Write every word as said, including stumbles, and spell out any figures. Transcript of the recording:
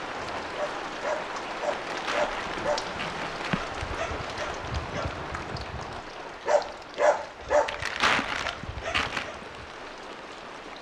(no speech)